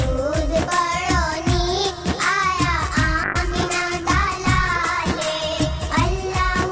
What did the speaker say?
(no speech)